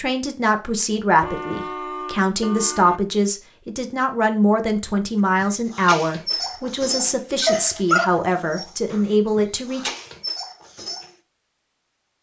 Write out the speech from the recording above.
train did not proceed rapidly. Counting the stoppages, it did not run more than 20 miles an hour, which was a sufficient speed, however, to enable it to reach